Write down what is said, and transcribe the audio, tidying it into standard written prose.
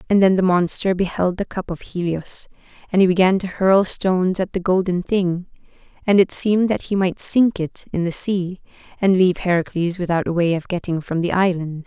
And then the monster beheld the cup of Helios, and he began to hurl stones at the golden thing. And it seemed that he might sink it in the sea, and leave Heracles without a way of getting from the island.